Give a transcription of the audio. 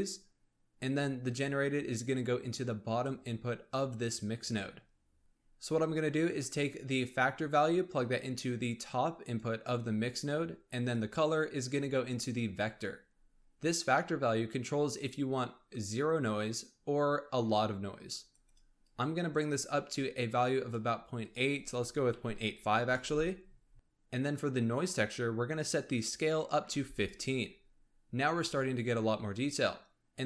and then the generated is going to go into the bottom input of this mix node. So what I'm going to do is take the factor value, plug that into the top input of the mix node, and then the color is going to go into the vector. This factor value controls if you want 0 noise or a lot of noise. I'm going to bring this up to a value of about 0.8, so let's go with 0.85 actually. And then for the noise texture, we're going to set the scale up to 15. Now we're starting to get a lot more detail.